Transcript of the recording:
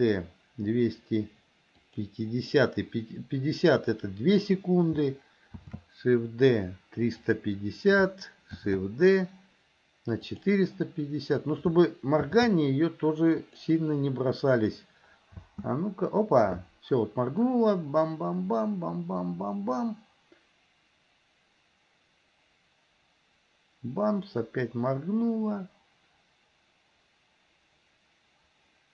250, 50 это 2 секунды, Shift-D 350, Shift-D на 450, но чтобы моргание ее тоже сильно не бросались. А ну-ка, опа, все, вот моргнуло, бам-бам-бам, бам-бам-бам-бам. Бамс, опять моргнуло.